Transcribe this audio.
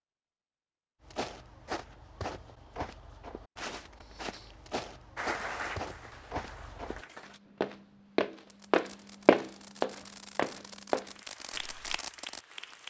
(no speech)